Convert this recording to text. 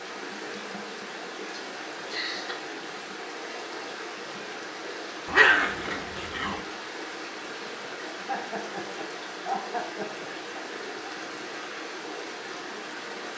(no speech)